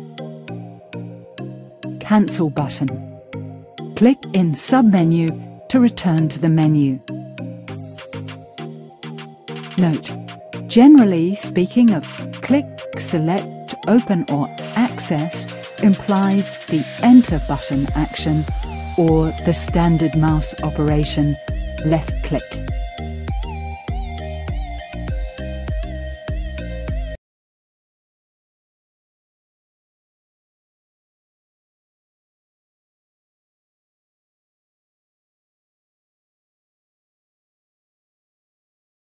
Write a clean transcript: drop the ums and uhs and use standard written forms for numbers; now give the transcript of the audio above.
Cancel button. Click in Submenu to return to the menu. Note: generally speaking of click, select, open or access implies the Enter button action or the standard mouse operation, left click.